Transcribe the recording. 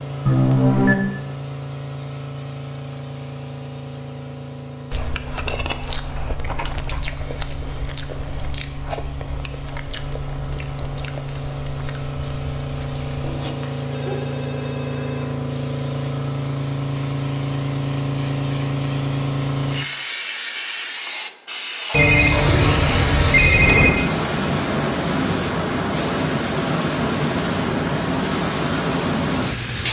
(no speech)